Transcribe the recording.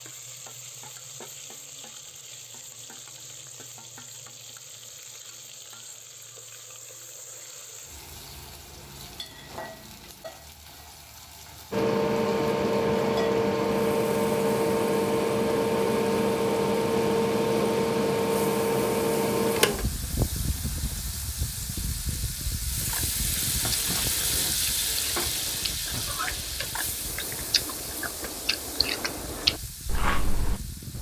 (no speech)